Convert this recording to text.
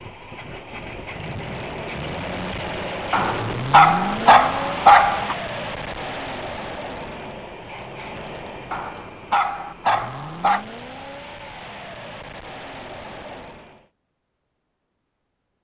(no speech)